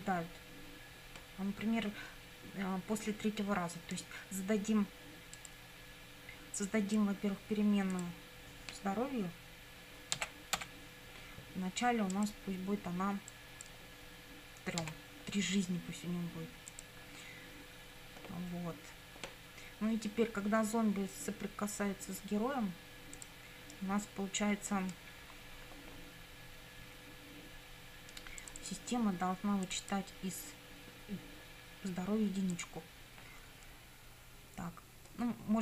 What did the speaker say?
ждать. Например, после 3-го раза. То есть создадим, во-первых, переменную здоровью. Вначале у нас пусть будет она 3 жизни пусть у него будет. Вот. Ну и теперь, когда зомби соприкасается с героем, у нас получается система должна вычитать из здоровья единичку. Так, ну,